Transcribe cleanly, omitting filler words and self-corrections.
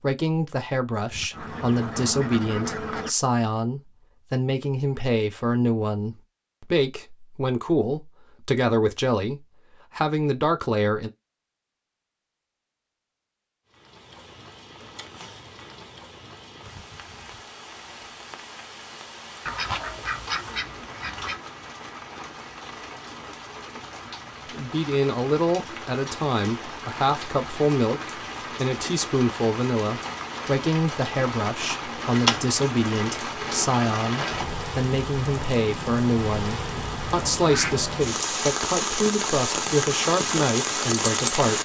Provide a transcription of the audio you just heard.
breaking the hairbrush on the disobedient scion, then making him pay for a new one. Bake, when cool, together with jelly, having the dark layer in beat in a little at a time, a half cupful milk and a teaspoonful vanilla, breaking the hairbrush on the disobedient scion, then making him pay for a new one. Not slice this cake, but cut through the crust with a sharp knife and break apart.